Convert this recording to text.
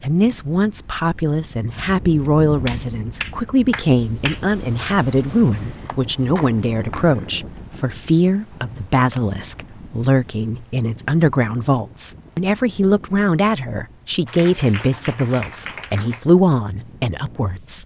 and this once populous and happy royal residence quickly became an uninhabited ruin, which no one dared approach, for fear of the basilisk lurking in its underground vaults. Whenever he looked round at her, she gave him bits of the loaf, and he flew on and upwards.